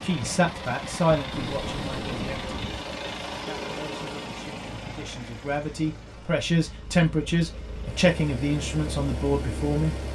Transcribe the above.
She sat back, silently watching my trajectory. Calculations of the ship, conditions of gravity, pressures, temperatures, a checking of the instruments on the board before me.